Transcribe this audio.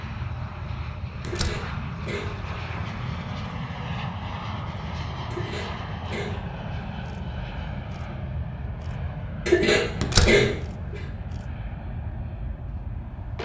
(no speech)